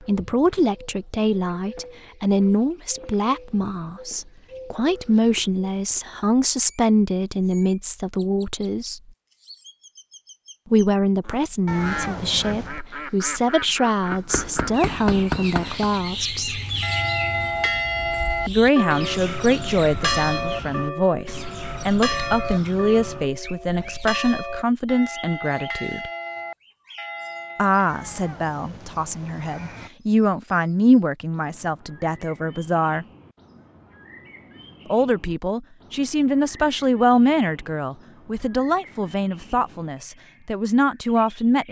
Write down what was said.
In the broad electric daylight, an enormous black mass, quite motionless, hung suspended in the midst of the waters. We were in the presence of the ship, whose severed shrouds still hung from their clasps. The greyhound showed great joy at the sound of a friendly voice, and looked up in Julia's face with an expression of confidence and gratitude. "Ah," said Belle, tossing her head, "you won't find me working myself to death over a bazaar." Older people, she seemed an especially well-mannered girl, with a delightful vein of thoughtfulness that was not too often met